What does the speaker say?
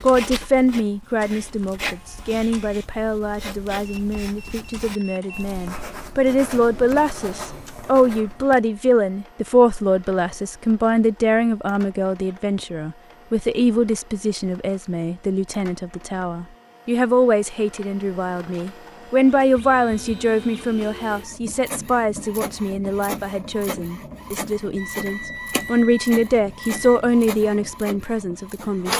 "God defend me!" cried Mr. Mogford, scanning by the pale light of the rising moon the features of the murdered man. "But it is Lord Bellasis! Oh, you bloody villain!" The fourth Lord Bellasis combined the daring of Armigell the adventurer with the evil disposition of Esme, the lieutenant of the Tower. "You have always hated and reviled me. When by your violence you drove me from your house, you set spies to watch me in the life I had chosen." This little incident. On reaching the deck, he saw only the unexplained presence of the convict